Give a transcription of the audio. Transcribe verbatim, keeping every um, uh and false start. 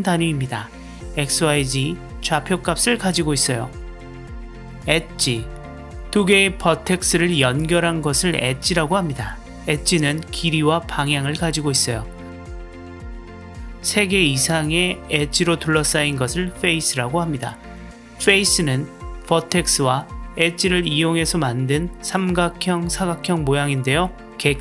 단위입니다. 엑스 와이 지 좌표값을 가지고 있어요. 엣지, 두 개의 버텍스를 연결한 것을 엣지라고 합니다. 엣지는 길이와 방향을 가지고 있어요. 세 개 이상의 엣지로 둘러싸인 것을 페이스라고 합니다. 페이스는 버텍스와 엣지를 이용해서 만든 삼각형, 사각형 모양인데요.